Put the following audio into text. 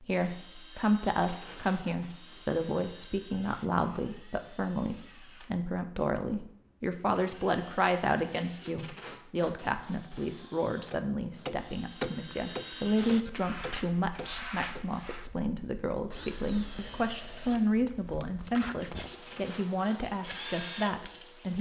"Here, come to us, come here," said a voice, speaking not loudly, but firmly and peremptorily. "Your father's blood cries out against you," the old captain of police roared suddenly, stepping up to Mitya. "The lady's drunk too much," Maximov explained to the girls, giggling. His questions were unreasonable and senseless, yet he wanted to ask just that, and he